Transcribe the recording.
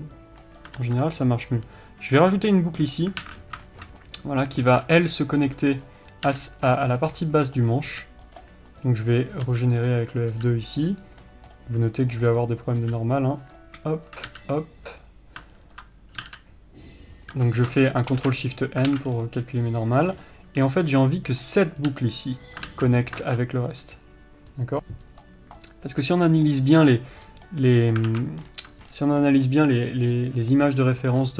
En général, ça marche mieux. Je vais rajouter une boucle ici. Voilà, qui va, elle, se connecter à la partie basse du manche. Donc je vais régénérer avec le F2 ici. Vous notez que je vais avoir des problèmes de normal. Hein. Hop, hop. Donc je fais un CTRL-SHIFT-N pour calculer mes normales. Et en fait, j'ai envie que cette boucle ici connecte avec le reste. D'accord? Parce que si on analyse bien les images de référence